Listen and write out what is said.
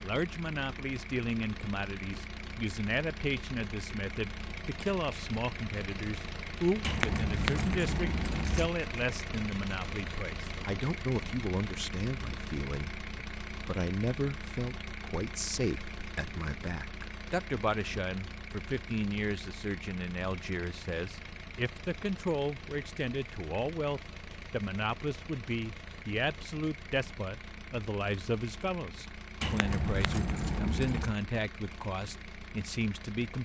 Large monopolies dealing in commodities use an adaptation of this method to kill off small competitors who, within a certain district, sell at less than the monopoly price. I don't know if you will understand my feeling, but I never felt quite safe at my back. Dr. Badichon, for 15 years a surgeon in Algiers, says, if the control were extended to all wealth, the monopolist would be the absolute despot of the lives of his fellows. When an enterpriser comes into contact with cost, it seems to be